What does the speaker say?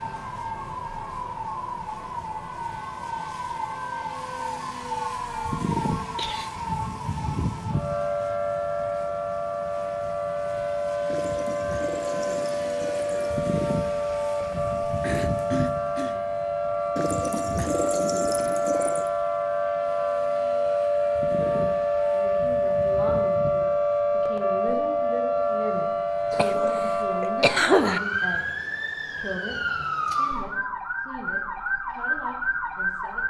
Kill it, clean it, cut it up, and set it